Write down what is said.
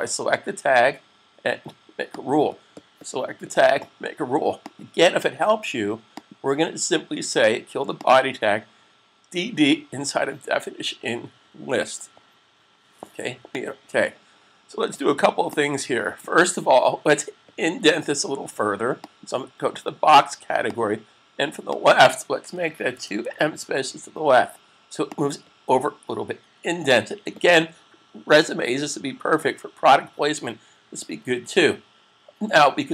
I select the tag and make a rule. Select the tag, make a rule. Again, if it helps you, we're going to simply say kill the body tag DD inside of definition in list. Okay, okay. So let's do a couple of things here. First of all, let's indent this a little further. So I'm going to go to the box category, and from the left, let's make that 2 M spaces to the left. So it moves over a little bit, indent it. Again, resumes, this would be perfect for product placement. This would be good too. Now, because